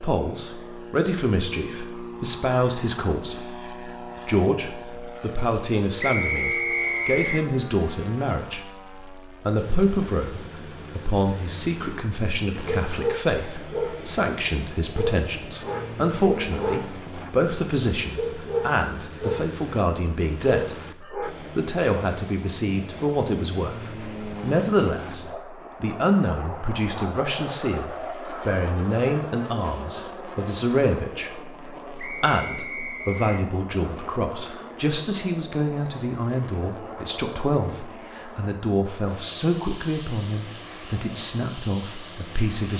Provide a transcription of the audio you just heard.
Pols, ready for mischief, espoused his cause. George, the Palatine of Sandomir, gave him his daughter in marriage, and the Pope of Rome, upon his secret confession of the Catholic faith, sanctioned his pretensions. Unfortunately, both the physician and the faithful guardian being dead, the tale had to be received for what it was worth. Nevertheless, the unknown produced a Russian seal bearing the name and arms of the Tsarevich and a valuable jeweled cross. Just as he was going out of the iron door, it struck 12, and the door fell so quickly upon him that it snapped off a piece of his